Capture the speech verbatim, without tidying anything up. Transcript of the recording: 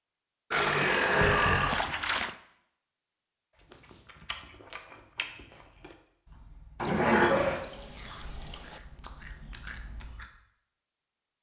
(no speech)